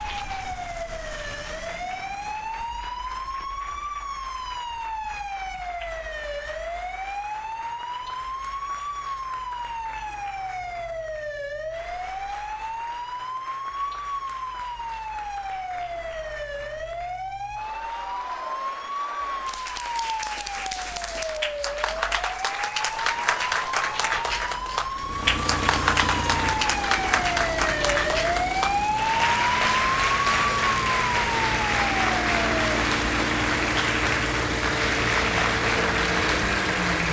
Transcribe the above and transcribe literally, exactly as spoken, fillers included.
(no speech)